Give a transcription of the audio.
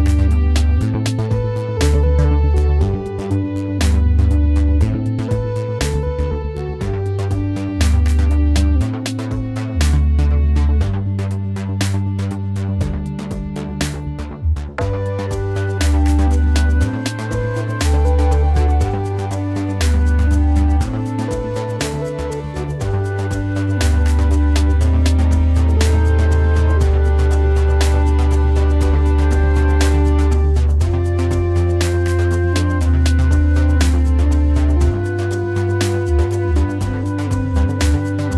(no speech)